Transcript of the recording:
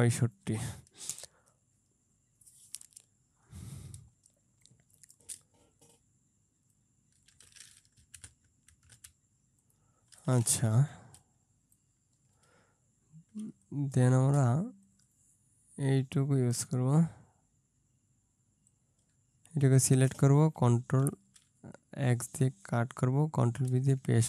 65 আচ্ছা দেন আমরা এইটুকু ইউজ করব এটাকে সিলেক্ট করব কন্ট্রোল এক্স দিয়ে কাট করব কন্ট্রোল ভি দিয়ে পেস্ট